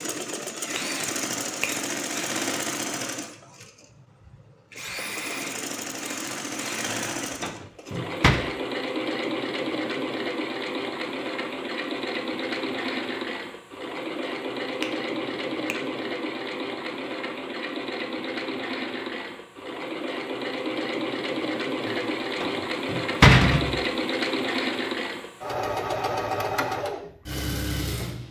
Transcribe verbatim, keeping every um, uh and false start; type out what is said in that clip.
(no speech)